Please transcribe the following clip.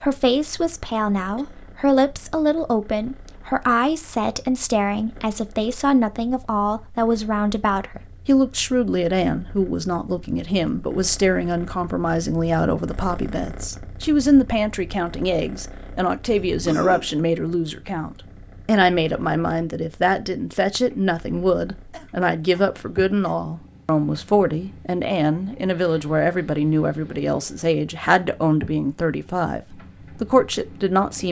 Her face was pale now, her lips a little open, her eyes set and staring as if they saw nothing of all that was round about her. He looked shrewdly at Anne, who was not looking at him, but was staring uncompromisingly out over the poppy beds. She was in the pantry counting eggs, and Octavia's interruption made her lose her count. And I made up my mind that if that didn't fetch it, nothing would, and I'd give up for good and all. Rome was 40, and Anne, in a village where everybody knew everybody else's age, had to own to being 35. The courtship did not seem